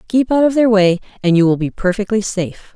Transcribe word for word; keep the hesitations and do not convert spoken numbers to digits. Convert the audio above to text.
Keep out of their way, and you will be perfectly safe.